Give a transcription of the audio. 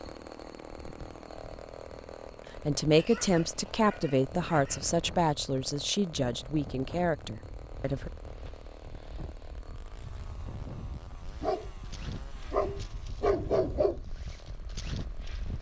and to make attempts to captivate the hearts of such bachelors as she judged weak in character.